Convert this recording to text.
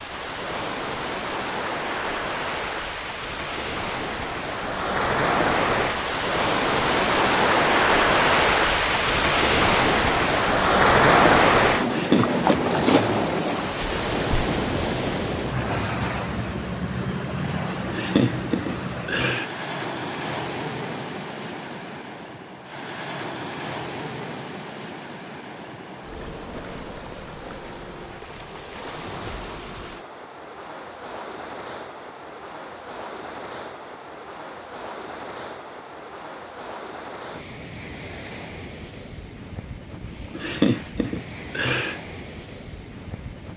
(no speech)